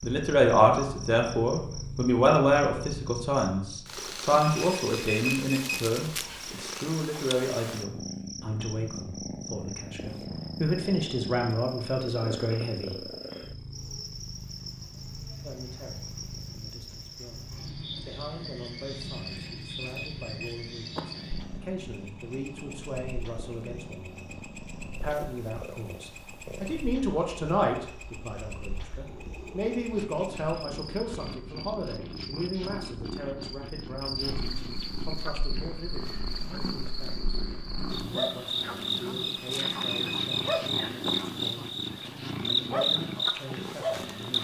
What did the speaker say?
The literary artist, therefore, will be well aware of physical science. Science also attaining, in its turn, its true literary ideal. I'm to wake them, thought Lukashka, who had finished his ramrod and felt his eyes growing heavy. Behind and on both sides, he was surrounded by rolling reeds. Occasionally, the reeds would sway and rustle against one another, apparently without cause. I didn't mean to watch tonight, replied Uncle Inushka. Maybe with God's help I shall kill something for the holiday. The moving mass of the terrace's rapid brown waters contrasted more vividly with